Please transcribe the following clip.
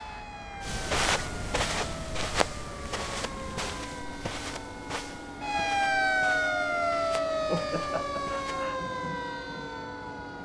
(no speech)